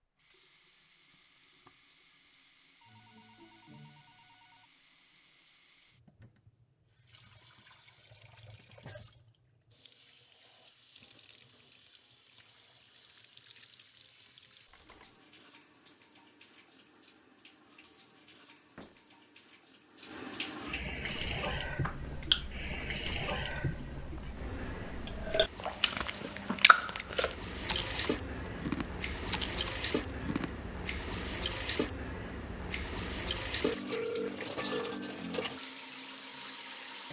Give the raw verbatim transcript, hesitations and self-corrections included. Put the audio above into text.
(no speech)